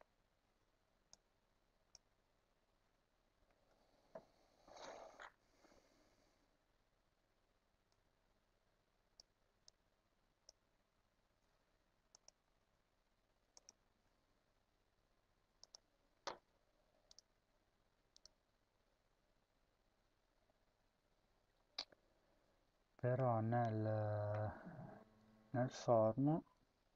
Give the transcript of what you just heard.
Però nel form